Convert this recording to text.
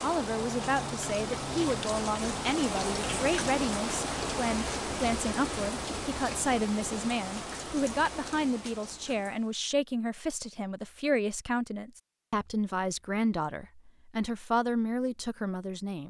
Oliver was about to say that he would go along with anybody with great readiness when, glancing upward, he caught sight of Mrs. Mann, who had got behind the beadle's chair and was shaking her fist at him with a furious countenance. Captain Vi's granddaughter, and her father merely took her mother's name.